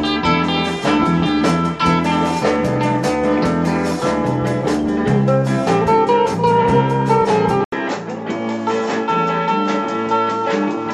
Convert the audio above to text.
(no speech)